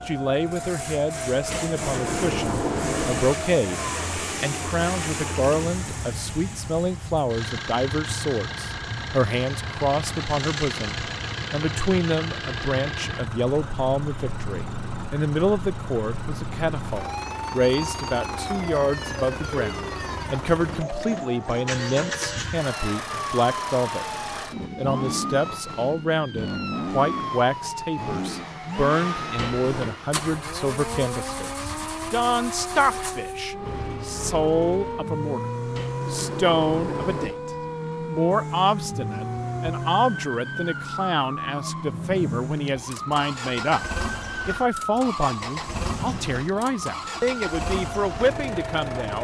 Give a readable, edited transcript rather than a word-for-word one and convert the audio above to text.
She lay with her head resting upon a cushion of brocade, and crowned with a garland of sweet-smelling flowers of divers sorts, her hands crossed upon her bosom, and between them a branch of yellow palm of victory. In the middle of the court was a catafalque, raised about 2 yards above the ground, and covered completely by an immense canopy of black velvet, and on the steps all round it white wax tapers burned in more than 100 silver candlesticks. Don Stockfish, soul of a mortar, stone of a date, more obstinate and obdurate than a clown asked a favor when he has his mind made up. If I fall upon you, I'll tear your eyes out. I think it would be for a whipping to come now.